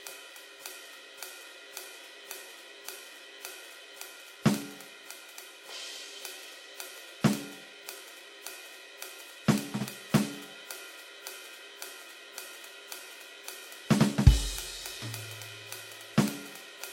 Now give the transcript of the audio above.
(no speech)